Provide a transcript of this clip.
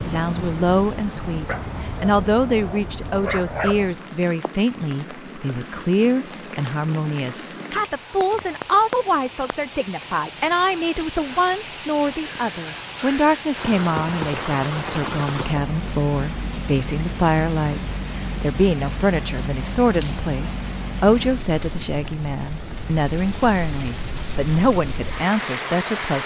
Sounds were low and sweet, and although they reached Ojo's ears very faintly, they were clear and harmonious. How the fools and all the wise folks are dignified, and I neither with the one nor the other. When darkness came on and they sat in a circle on the cabin floor, facing the firelight, there being no furniture of any sort in the place, Ojo said to the Shaggy Man, rather inquiringly, but no one could answer such a pleasant